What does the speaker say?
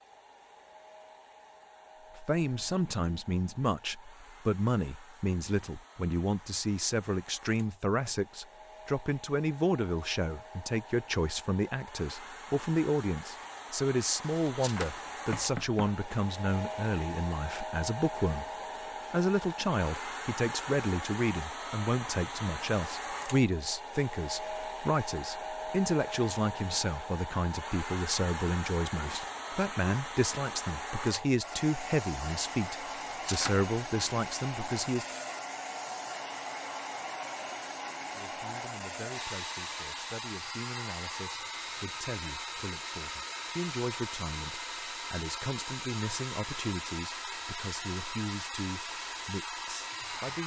Fame sometimes means much, but money means little when you want to see several extreme thoracics drop into any vaudeville show and take your choice from the actors or from the audience. So it is small wonder that such a one becomes known early in life as a bookworm. As a little child, he takes readily to reading and won't take to much else. Readers, thinkers, writers, intellectuals like himself are the kinds of people the cerebral enjoys most. That man dislikes them because he is too heavy on his feet. The cerebral dislikes them because he is... You'll find them in the very places where a study of human analysis would tell you to look for them. He enjoys retirement and is constantly missing opportunities because he refuses to mix.